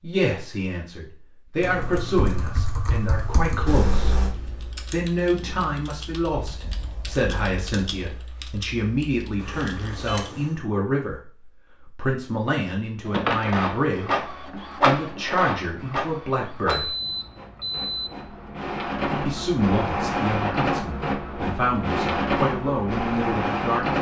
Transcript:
"Yes," he answered, "they are pursuing us, and are quite close." "Then no time must be lost," said Hyacinthia, and she immediately turned herself into a river, Prince Milan into an iron bridge, and the charger into a blackbird. He soon lost the other huntsmen, and found himself quite alone in the middle of a dark